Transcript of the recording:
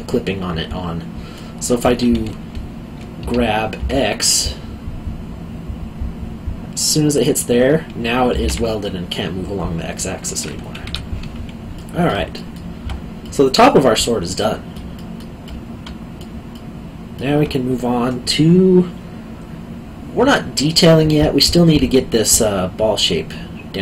clipping on it on. So if I do grab X, as soon as it hits there, now it is welded and can't move along the X-axis anymore. Alright, so the top of our sword is done. Now we can move on to... We're not detailing yet, we still need to get this ball shape